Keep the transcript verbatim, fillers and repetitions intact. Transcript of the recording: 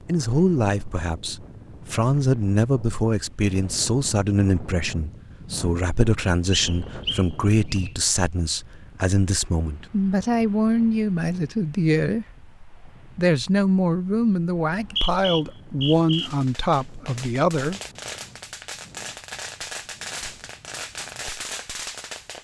In his whole life, perhaps, Franz had never before experienced so sudden an impression, so rapid a transition from gaiety to sadness as in this moment. But I warn you, my little dear, there's no more room in the wagon, piled one on top of the other.